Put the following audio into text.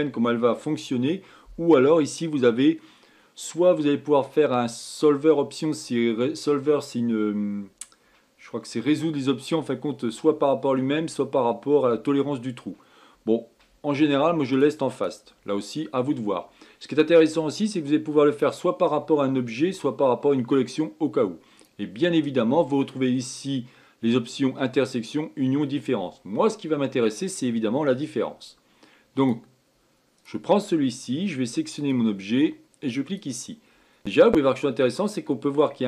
comment elle va fonctionner. Ou alors ici vous avez, soit vous allez pouvoir faire un solver option, solver c'est une, je crois que c'est résoudre les options en fin de compte, soit par rapport à lui-même, soit par rapport à la tolérance du trou. Bon, en général, moi je laisse en fast. Là aussi, à vous de voir. Ce qui est intéressant aussi, c'est que vous allez pouvoir le faire soit par rapport à un objet, soit par rapport à une collection au cas où. Et bien évidemment, vous retrouvez ici les options intersection, union, différence. Moi, ce qui va m'intéresser, c'est évidemment la différence. Donc, je prends celui-ci, je vais sélectionner mon objet et je clique ici. Déjà, vous pouvez voir quelque chose d'intéressant, c'est qu'on peut voir qu'il y a